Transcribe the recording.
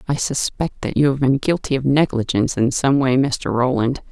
I suspect that you have been guilty of negligence in some way, Mr. Roland.